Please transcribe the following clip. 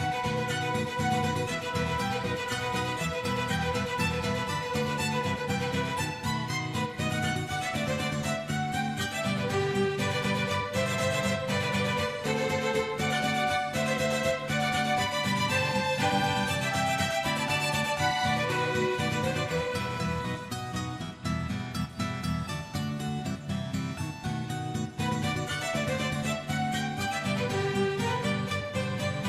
(no speech)